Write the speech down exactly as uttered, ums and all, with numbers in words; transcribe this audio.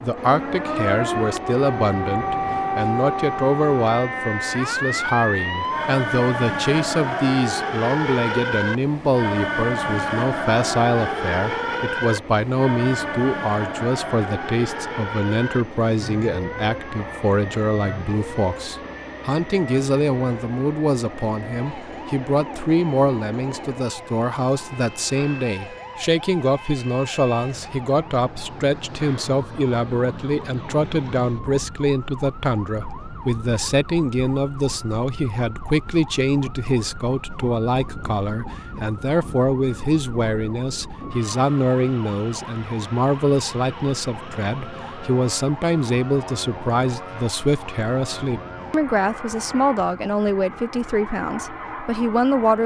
The Arctic hares were still abundant, and not yet overwild from ceaseless harrying, and though the chase of these long-legged and nimble leapers was no facile affair, it was by no means too arduous for the tastes of an enterprising and active forager like Blue Fox. Hunting easily when the mood was upon him, he brought three more lemmings to the storehouse that same day. Shaking off his nonchalance, he got up, stretched himself elaborately, and trotted down briskly into the tundra. With the setting in of the snow, he had quickly changed his coat to a like color, and therefore with his wariness, his unerring nose, and his marvelous lightness of tread, he was sometimes able to surprise the swift hare asleep. McGrath was a small dog and only weighed fifty-three pounds, but he won the water